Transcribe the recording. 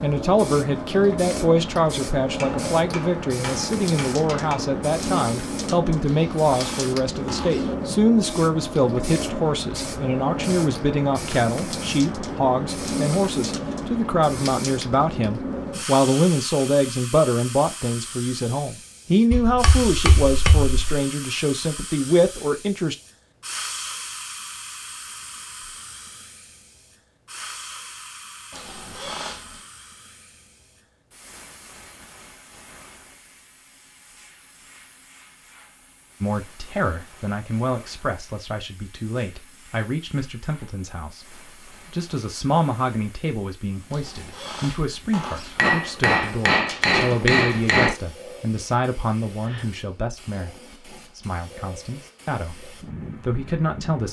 and Utaliber had carried that boy's trouser patch like a flag to victory and was sitting in the lower house at that time, helping to make laws for the rest of the state. Soon the square was filled with hitched horses, and an auctioneer was bidding off cattle, sheep, hogs, and horses to the crowd of mountaineers about him, while the women sold eggs and butter and bought things for use at home. He knew how foolish it was for the stranger to show sympathy with or interest more terror than I can well express, lest I should be too late. I reached Mr. Templeton's house, just as a small mahogany table was being hoisted into a spring cart which stood at the door. "I shall obey Lady Augusta, and decide upon the one who shall best merit," smiled Constance. Shadow, though he could not tell this